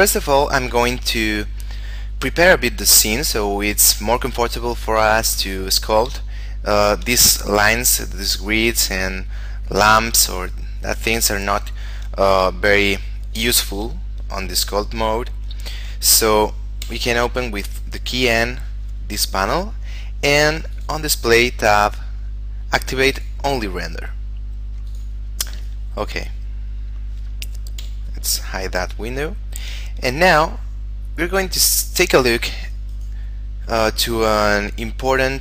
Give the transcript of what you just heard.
First of all, I'm going to prepare a bit the scene so it's more comfortable for us to sculpt these lines, these grids and lamps or that things are not very useful on the sculpt mode. So we can open with the key N this panel and on display tab activate only render. Okay, let's hide that window. And now we're going to take a look to an important